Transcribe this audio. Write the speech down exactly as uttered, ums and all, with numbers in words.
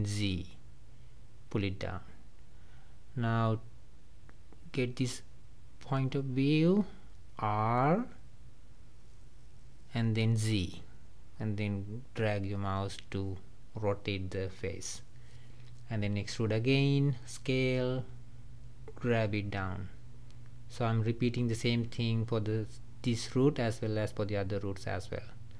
Z, pull it down. Now get this point of view, R and then Z, and then drag your mouse to rotate the face, and then extrude again, scale, grab it down. So I'm repeating the same thing for the this root as well as for the other roots as well.